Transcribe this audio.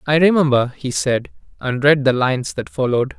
"I remember," he said, and read the lines that followed.